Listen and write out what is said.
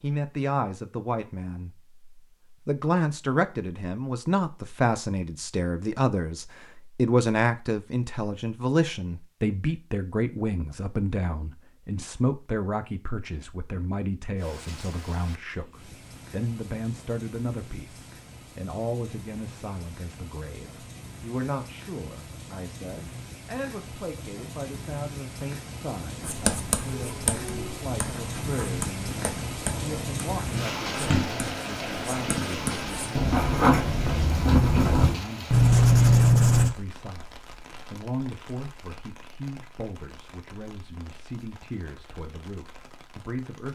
he met the eyes of the white man. The glance directed at him was not the fascinated stare of the others. It was an act of intelligent volition. They beat their great wings up and down, and smote their rocky perches with their mighty tails until the ground shook. Then the band started another piece, and all was again as silent as the grave. "You were not sure," I said, and was placated by the sound of a faint sigh. Like a bird. He had been walking up the stairs. And along the fourth were heaped huge boulders which rose in receding tiers toward the roof. The breeze of earth